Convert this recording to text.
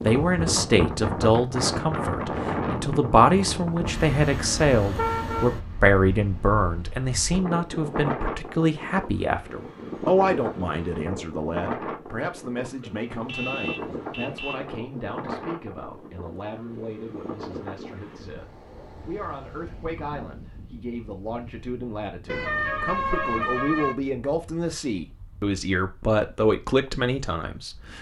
They were in a state of dull discomfort until the bodies from which they had exhaled were buried and burned, and they seemed not to have been particularly happy afterward. "Oh, I don't mind it," answered the lad. "Perhaps the message may come tonight." "That's what I came down to speak about," and the lad related what Mrs. Nestor had said. "We are on Earthquake Island." He gave the longitude and latitude. "Come quickly, or we will be engulfed in the sea." To his ear, but, though it clicked many times,